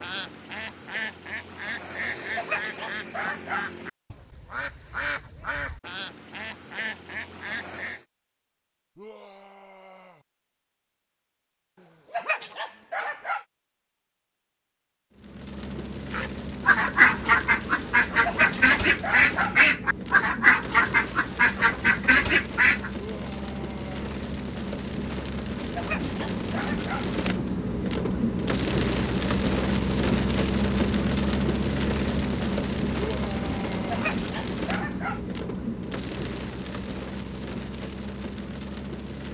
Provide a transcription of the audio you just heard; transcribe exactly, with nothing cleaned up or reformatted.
(no speech)